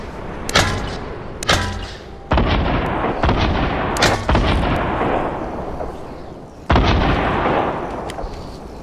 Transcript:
(no speech)